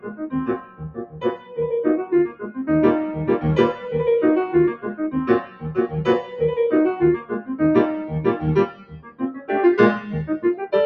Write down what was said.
(no speech)